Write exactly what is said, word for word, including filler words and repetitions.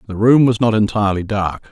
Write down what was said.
The room was not entirely dark.